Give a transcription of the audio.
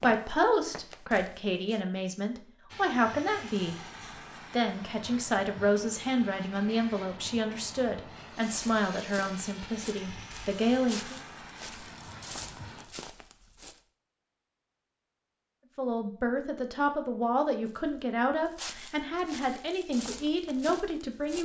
"By post!" cried Katy, in amazement. "Why, how can that be?" Then, catching sight of Rose's handwriting on the envelope, she understood, and smiled at her own simplicity. The gale old berth at the top of the wall that you couldn't get out of, and hadn't had anything to eat, and nobody to bring you